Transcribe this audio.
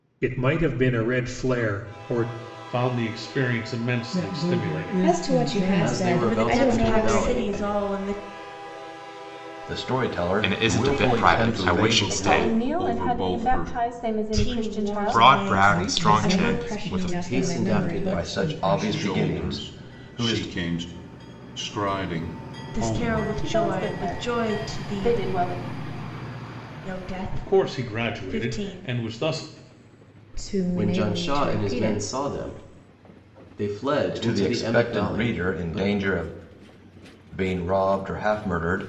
It might have been a red flare, or found the experience immensely stimulating. As to what you have said, I don't know how the city's all in the storyteller. And it isn't a bit private. I wish it stayed. Kneel and had me baptized, same as in Christian church. Broad browed and strong chin, with a face inducted by such obvious beginnings. She came striding. This carol with joy to be. They did well. No death. Of course, he graduated 15. And was thus. When John Shaw and his men saw them, they fled to the expectant reader in danger of being robbed or half murdered.